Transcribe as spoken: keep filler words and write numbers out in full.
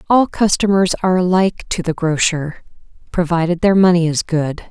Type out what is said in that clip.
All customers are alike to the grocer, provided their money is good.